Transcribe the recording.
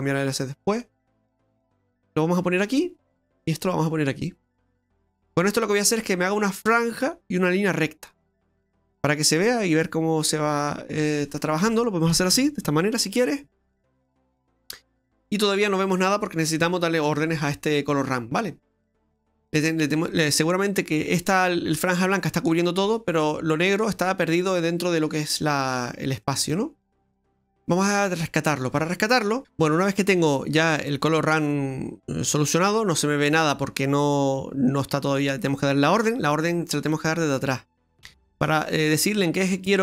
cambiar a LC después. Lo vamos a poner aquí. Y esto lo vamos a poner aquí. Con esto lo que voy a hacer es que me haga una franja y una línea recta. Para que se vea y ver cómo se va está trabajando. Lo podemos hacer así, de esta manera si quieres. Y todavía no vemos nada porque necesitamos darle órdenes a este color RAM, ¿vale? Seguramente que el franja blanca está cubriendo todo, pero lo negro está perdido dentro de lo que es el espacio, ¿no? Vamos a rescatarlo. Para rescatarlo, bueno, una vez que tengo ya el color RAM solucionado, no se me ve nada porque no está todavía. Tenemos que darle la orden. La orden se la tenemos que dar desde atrás. Para decirle en qué eje quiero